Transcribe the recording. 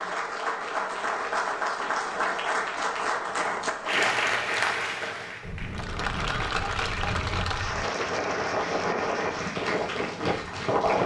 (no speech)